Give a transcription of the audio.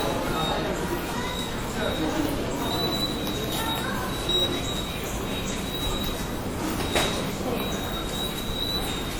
(no speech)